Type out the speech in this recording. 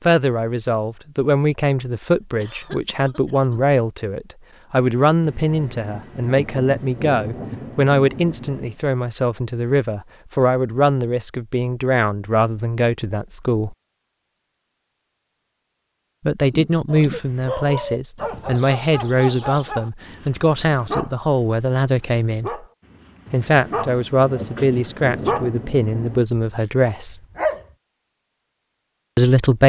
Further, I resolved that when we came to the footbridge, which had but one rail to it, I would run the pin into her and make her let me go, when I would instantly throw myself into the river, for I would run the risk of being drowned rather than go to that school. But they did not move from their places, and my head rose above them and got out at the hole where the ladder came in. In fact, I was rather severely scratched with a pin in the bosom of her dress. There was a little